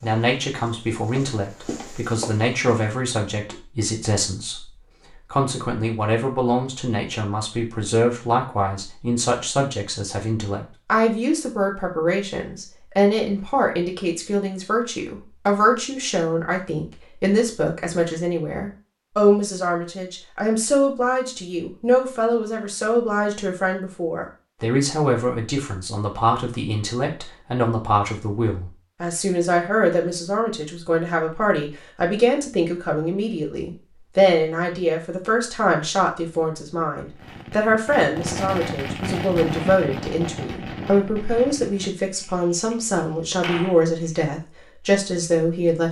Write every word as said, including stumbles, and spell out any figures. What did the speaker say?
Now nature comes before intellect, because the nature of every subject is its essence. Consequently, whatever belongs to nature must be preserved likewise in such subjects as have intellect. I've used the word preparations, and it in part indicates Fielding's virtue, a virtue shown, I think, in this book as much as anywhere. Oh, Missus Armitage, I am so obliged to you. No fellow was ever so obliged to a friend before. There is, however, a difference on the part of the intellect and on the part of the will. As soon as I heard that Missus Armitage was going to have a party, I began to think of coming immediately. Then an idea for the first time shot through Florence's mind, that our friend, Missus Armitage, was a woman devoted to intrigue. I would propose that we should fix upon some sum which shall be yours at his death, just as though he had left